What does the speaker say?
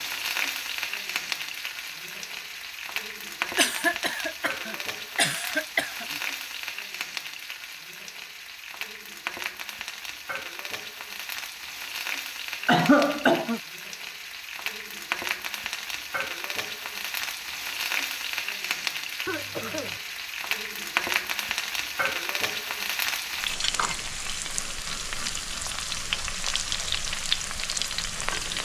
(no speech)